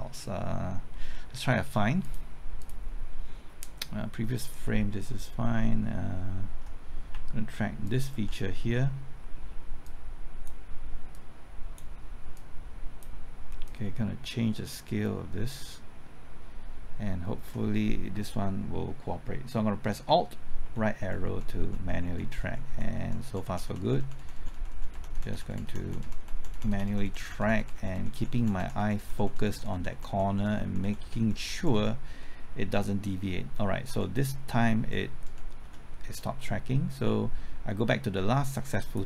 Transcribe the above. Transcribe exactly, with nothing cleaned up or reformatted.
else. Uh, let's try a fine. Uh, previous frame, this is fine. Uh, I'm going to track this feature here. Okay, going to change the scale of this, and hopefully this one will cooperate. So I'm going to press Alt right arrow to manually track, and so far so good. Just going to manually track and keeping my eye focused on that corner and making sure it doesn't deviate. Alright, so this time it, it stopped tracking, so I go back to the last successful